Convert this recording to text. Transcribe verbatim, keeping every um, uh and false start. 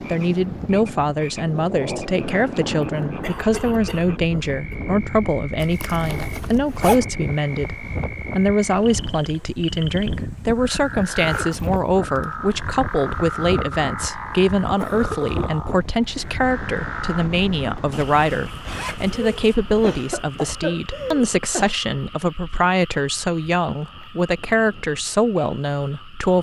There needed no fathers and mothers to take care of the children because there was no danger nor trouble of any kind, and no clothes to be mended, and there was always plenty to eat and drink. There were circumstances, moreover, which, coupled with late events, gave an unearthly and portentous character to the mania of the rider, and to the capabilities of the steed. And the succession of a proprietor so young, with a character so well known, to a